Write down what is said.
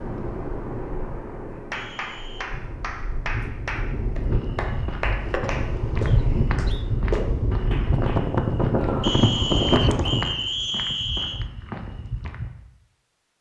(no speech)